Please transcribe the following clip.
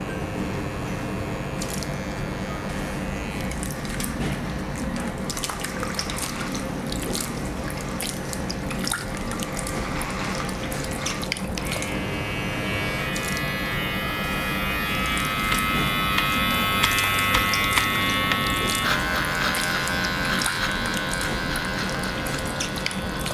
(no speech)